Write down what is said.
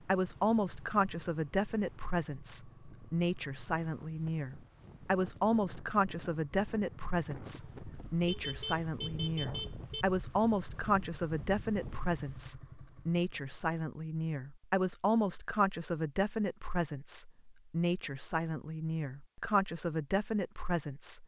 I was almost conscious of a definite presence, nature silently near. I was almost conscious of a definite presence, nature silently near. I was almost conscious of a definite presence, nature silently near. I was almost conscious of a definite presence, nature silently near. Conscious of a definite presence,